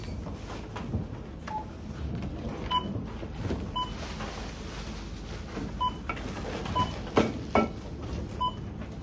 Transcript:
(no speech)